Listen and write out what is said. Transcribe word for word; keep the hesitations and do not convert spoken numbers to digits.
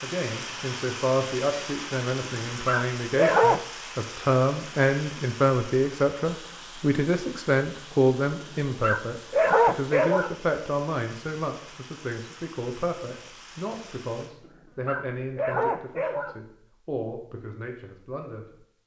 Again, insofar as the attributes claim anything implying negation of term, end, infirmity, et cetera, we to this extent call them imperfect, because they do not affect our mind so much as the things that we call perfect, not because they have any intrinsic deficiency, or because nature has blundered.